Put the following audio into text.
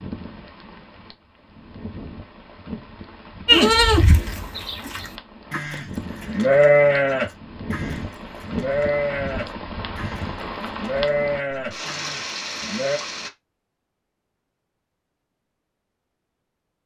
(no speech)